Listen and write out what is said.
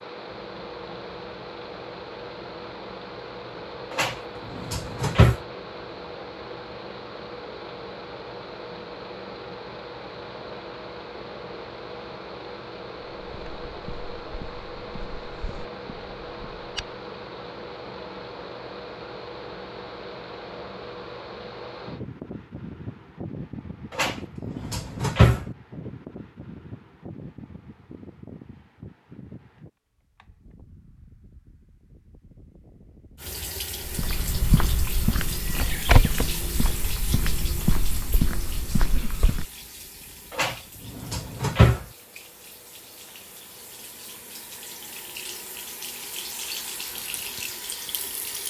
(no speech)